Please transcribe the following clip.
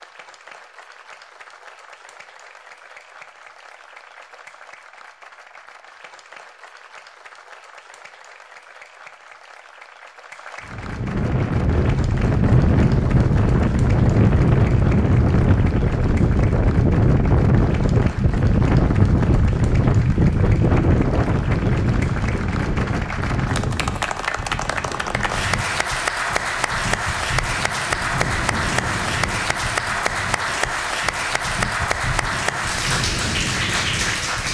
(no speech)